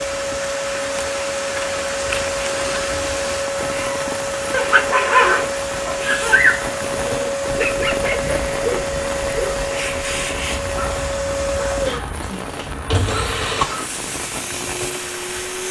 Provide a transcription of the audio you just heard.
(no speech)